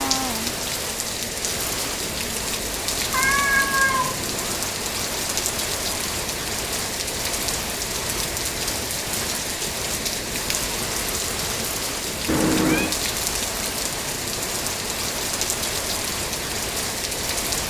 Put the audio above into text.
(no speech)